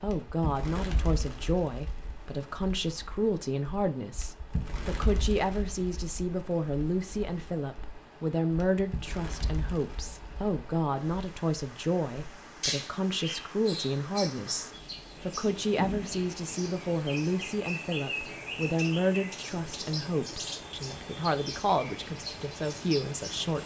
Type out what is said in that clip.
Oh God, not a choice of joy, but of conscious cruelty and hardness. For could she ever cease to see before her Lucy and Philip, with their murdered trust and hopes? Oh God, not a choice of joy, but of conscious cruelty and hardness. For could she ever cease to see before her Lucy and Philip, with their murdered trust and hopes, which could hardly be called, which consisted of so few and such short